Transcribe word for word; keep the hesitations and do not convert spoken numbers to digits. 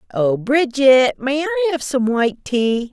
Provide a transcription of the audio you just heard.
Oh, Bridget, may I have some white tea?